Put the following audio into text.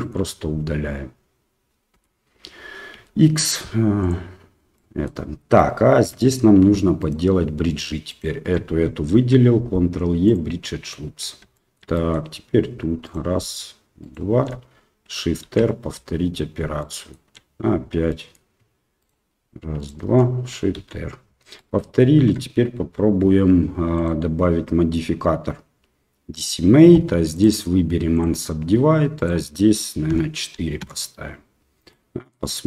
просто удаляем. X. Это. Так, а здесь нам нужно подделать бриджи. Теперь эту выделил. Ctrl-E, Bridge Edge Loops. Так, теперь тут. Раз, два. Shift-R, повторить операцию. Опять. Раз, два. Shift-R. Повторили. Теперь попробуем добавить модификатор. Decimate. А здесь выберем Unsubdivide. А здесь, наверное, 4 поставим. Посмотрим.